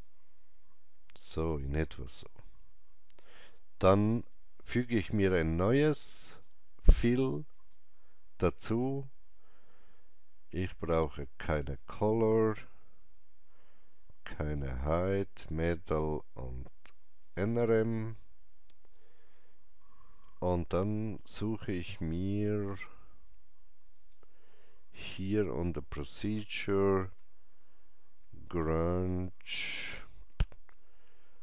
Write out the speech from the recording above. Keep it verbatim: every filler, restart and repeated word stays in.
So, in etwa so. Dann füge ich mir ein neues Fill dazu. Ich brauche keine Color, keine Height, Metal und N R M. Und dann suche ich mir hier unter Procedure Grunge